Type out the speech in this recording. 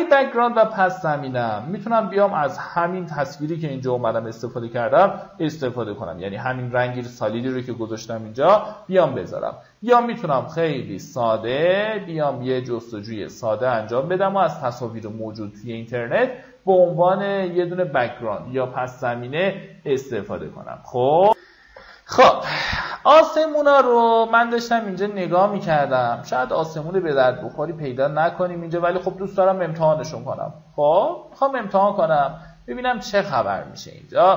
بک‌گراند و پس زمینم میتونم بیام از همین تصویری که اینجا اومدم استفاده کردم استفاده کنم، یعنی همین رنگ سالیدی رو که گذاشتم اینجا بیام بذارم، یا میتونم خیلی ساده بیام یه جستجوی ساده انجام بدم و از تصاویر موجود توی اینترنت به عنوان یه دونه بک‌گراند یا پس زمینه استفاده کنم. خب آسمونا رو من داشتم اینجا نگاه میکردم، شاید آسمون به درد بخوری پیدا نکنیم اینجا، ولی خب دوست دارم امتحانشون کنم. خب میخوام امتحان کنم ببینم چه خبر میشه اینجا.